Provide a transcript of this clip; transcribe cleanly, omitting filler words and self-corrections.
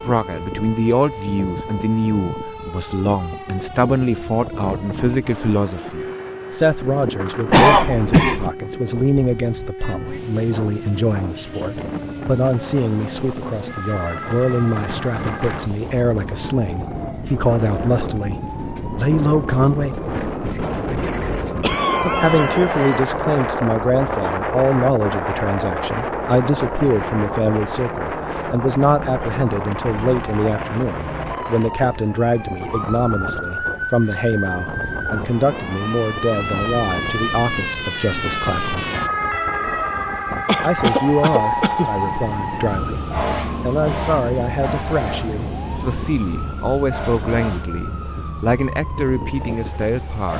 struggle between the old views and the new was long and stubbornly fought out in physical philosophy. Seth Rogers, with both hands in his pockets, was leaning against the pump, lazily enjoying the sport. But on seeing me sweep across the yard, whirling my strap of bricks in the air like a sling, he called out lustily, "Lay low, Conway." Having tearfully disclaimed to my grandfather all knowledge of the transaction, I disappeared from the family circle and was not apprehended until late in the afternoon, when the captain dragged me ignominiously from the haymow and conducted me more dead than alive to the office of Justice Clapham. "I think you are," I replied dryly, "and I'm sorry I had to thrash you." Vasily always spoke languidly, like an actor repeating a stale part.